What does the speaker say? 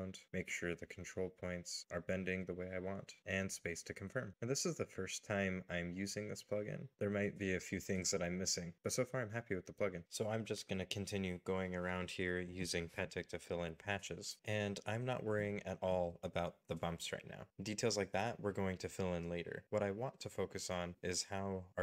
make sure the control points are bending the way I want, and space to confirm. And this is the first time I'm using this plugin. There might be a few things that I'm missing, but so far I'm happy with the plugin. So I'm just going to continue going around here using Pedtic to fill in patches, and I'm not worrying at all about the bumps right now. Details like that we're going to fill in later. What I want to focus on is how our